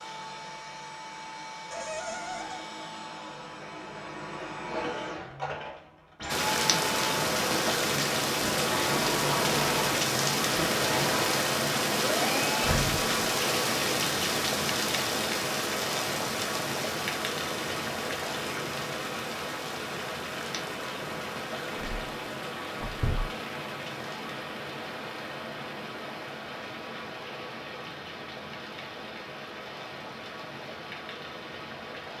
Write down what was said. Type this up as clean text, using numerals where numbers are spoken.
(no speech)